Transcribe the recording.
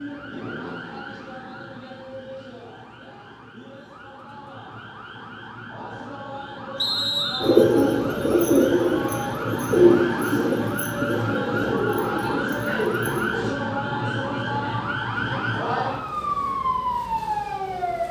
(no speech)